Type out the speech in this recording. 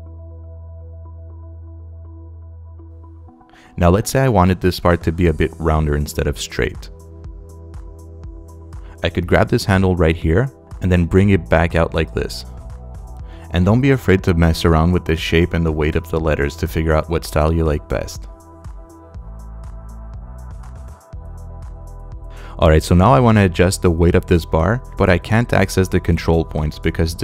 Now let's say I wanted this part to be a bit rounder instead of straight. I could grab this handle right here and then bring it back out like this. And don't be afraid to mess around with the shape and the weight of the letters to figure out what style you like best. Alright, so now I want to adjust the weight of this bar, but I can't access the control points because